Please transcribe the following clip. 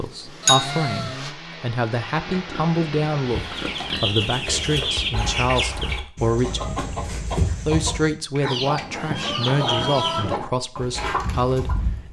are framed and have the happy tumble-down look of the back streets in Charleston or Richmond. Those streets where the white trash merges off into prosperous, coloured